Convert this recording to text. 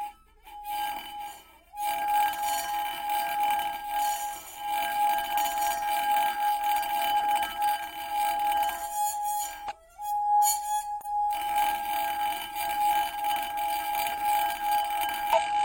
(no speech)